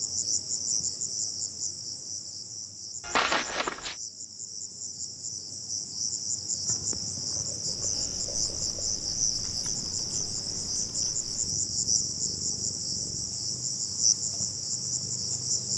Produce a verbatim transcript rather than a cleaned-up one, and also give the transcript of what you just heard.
(no speech)